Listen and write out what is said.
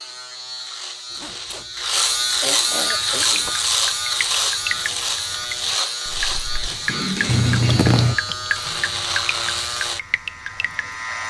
(no speech)